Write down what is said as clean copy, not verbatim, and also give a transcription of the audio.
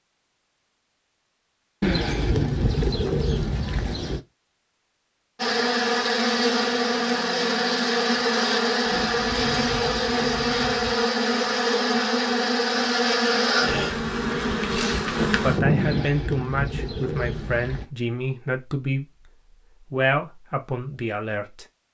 But I had been too much with my friend Jimmy not to be well upon the alert.